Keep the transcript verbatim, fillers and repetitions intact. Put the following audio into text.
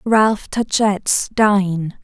Ralph Touchette's Dine.